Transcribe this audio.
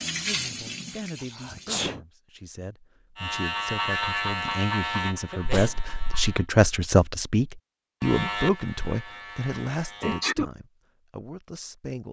"Miserable, vanity of these pilgrims," she said, when she had so far controlled the angry heavings of her breast that she could trust herself to speak. "You a broken toy that had lasted its time, a worthless spangle